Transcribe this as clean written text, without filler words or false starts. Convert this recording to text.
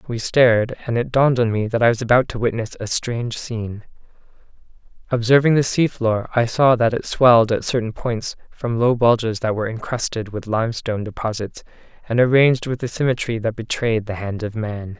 We stared, and it dawned on me that I was about to witness a strange scene. Observing the seafloor, I saw that it swelled at certain points from low bulges that were encrusted with limestone deposits and arranged with a symmetry that betrayed the hand of man.